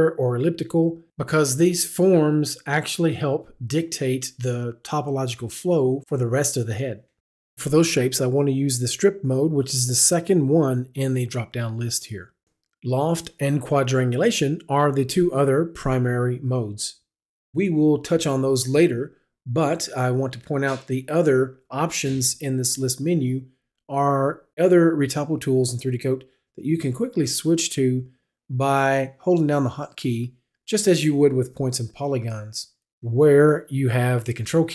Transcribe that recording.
or elliptical, because these forms actually help dictate the topological flow for the rest of the head. For those shapes, I want to use the strip mode, which is the second one in the drop-down list here. Loft and quadrangulation are the two other primary modes. We will touch on those later, but I want to point out the other options in this list menu are other retopo tools in 3D Coat that you can quickly switch to by holding down the hotkey, just as you would with points and polygons, where you have the control key